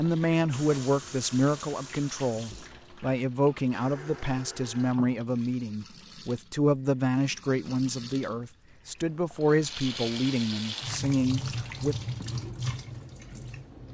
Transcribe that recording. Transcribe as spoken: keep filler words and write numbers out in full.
and the man who had worked this miracle of control by evoking out of the past his memory of a meeting with two of the vanished great ones of the earth, stood before his people leading them, singing with